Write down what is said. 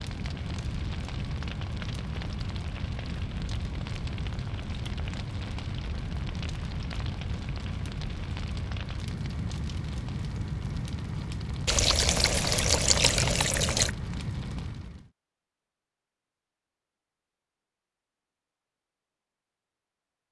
(no speech)